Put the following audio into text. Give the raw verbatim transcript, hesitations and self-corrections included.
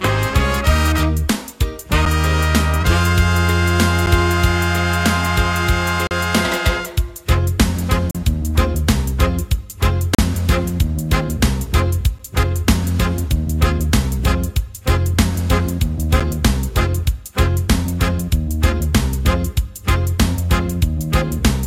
(no speech)